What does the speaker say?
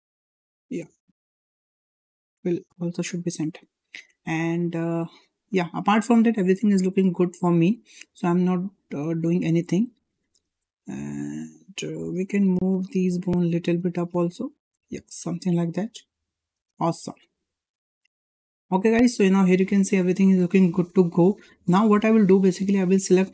Yeah, will also should be sent. And yeah, apart from that, everything is looking good for me, so I'm not doing anything. And we can move these bone little bit up also. Yeah, something like that. Awesome. Okay guys, so now here you can see everything is looking good to go. Now what I will do, basically I will select